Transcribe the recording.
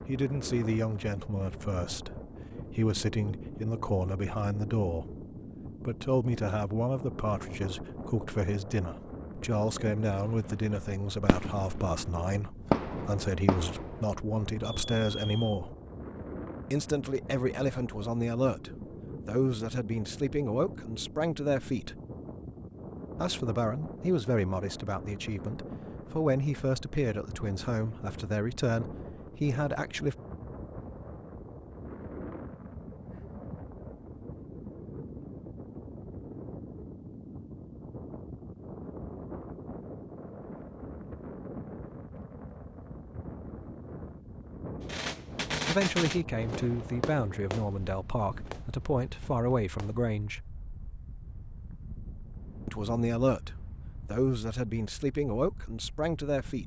He didn't see the young gentleman at first. He was sitting in the corner behind the door, but told me to have one of the partridges cooked for his dinner. Charles came down with the dinner things about 9:30, and said he was not wanted upstairs any more. Instantly every elephant was on the alert. Those that had been sleeping awoke and sprang to their feet. As for the Baron, he was very modest about the achievement, for when he first appeared at the twins' home after their return, he had actually Eventually he came to the boundary of Normandale Park, at a point far away from the Grange. It was on the alert. Those that had been sleeping awoke and sprang to their feet.